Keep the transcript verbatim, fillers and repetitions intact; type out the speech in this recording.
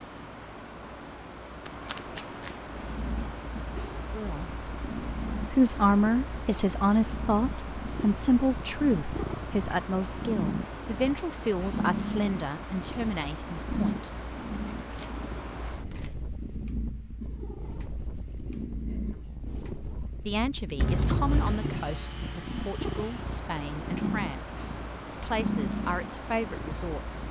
Whose armor is his honest thought, and simple truth his utmost skill. The ventral fills are slender and terminate in point. The anchovy is common on the coasts of Portugal, Spain, and France. Its places are its favourite resorts.